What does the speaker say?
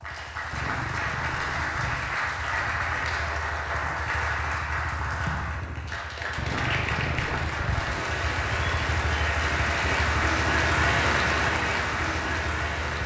(no speech)